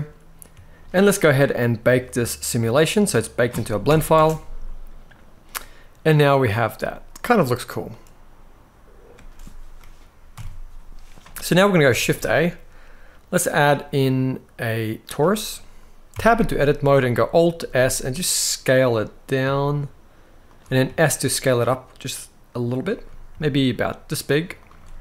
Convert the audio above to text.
And let's go ahead and bake this simulation. So it's baked into a blend file. And now we have that. Kind of looks cool. So now we're gonna go Shift A. Let's add in a torus. Tab into edit mode and go Alt S and just scale it down. And then S to scale it up just a little bit. Maybe about this big.